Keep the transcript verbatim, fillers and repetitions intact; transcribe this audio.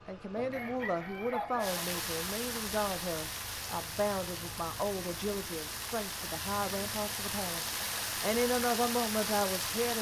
and Commander Wooler, who would have followed me to amazing Donatello, I bounded with my old agility and strength to the high ramparts of the palace, and in another moment I was headed